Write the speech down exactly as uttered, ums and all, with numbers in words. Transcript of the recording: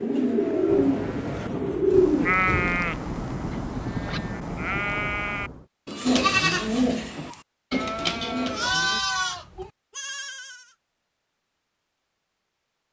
(no speech)